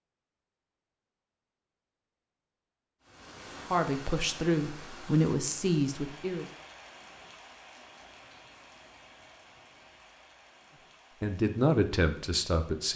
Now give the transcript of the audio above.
Harvey pushed through when it was seized with and did not attempt to stop at